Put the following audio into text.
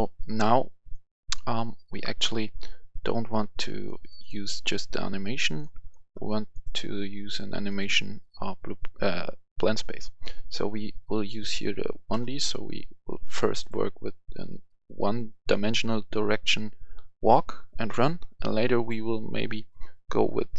now we actually don't want to use just the animation, we want to use an animation blend space. So we will use here the 1D, so we will first work with a one-dimensional direction walk and run, and later we will maybe go with